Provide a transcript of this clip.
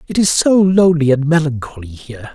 It is so lonely and melancholy here.